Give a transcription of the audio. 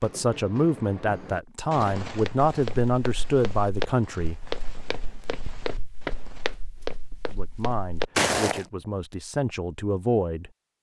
but such a movement at that time would not have been understood by the country public mind, which it was most essential to avoid.